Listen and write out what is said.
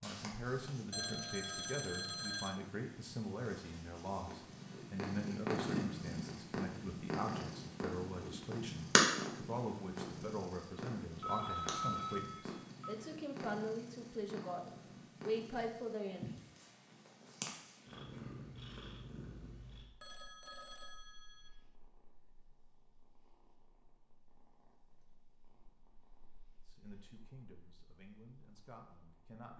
On comparison with the different states together, we find a great dissimilarity in their laws, and in many other circumstances connected with the objects of federal legislation, with all of which the federal representatives ought to have some acquaintance. It took him finally to pleasure God. Way pipe for Diane. In the two kingdoms of England and Scotland cannot